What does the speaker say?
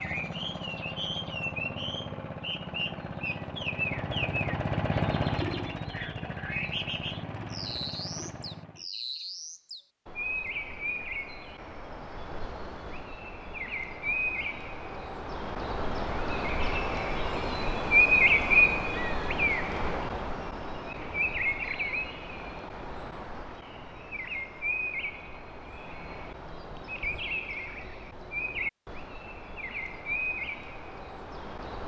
(no speech)